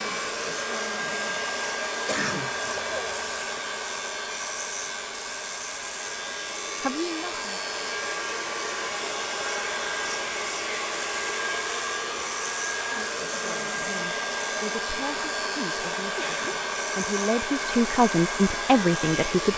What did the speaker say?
Have you with a perfect use of the attack, and he led his two cousins into everything that he could